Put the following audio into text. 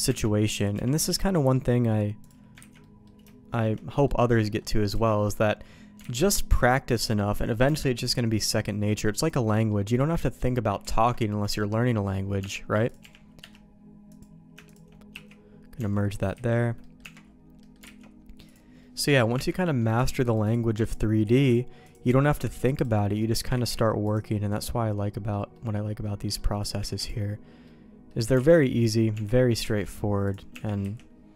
situation. And this is kind of one thing I hope others get to as well, is that just practice enough and eventually it's just going to be second nature. It's like a language. You don't have to think about talking unless you're learning a language, right? Gonna merge that there. So yeah, once you kind of master the language of 3D, you don't have to think about it. You just kind of start working, and that's why I like about these processes here, is they're very easy, very straightforward, and